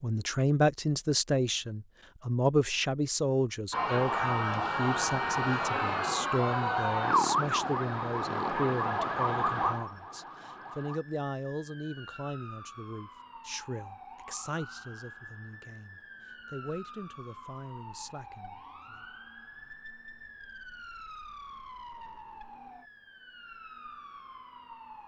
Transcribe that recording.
When the train backed into the station, a mob of shabby soldiers, all carrying huge sacks of eatables, stormed the doors, smashed the windows and poured into all the compartments, filling up the aisles and even climbing onto the roof, shrill, excited as if with a new game. They waited until the firing slackened.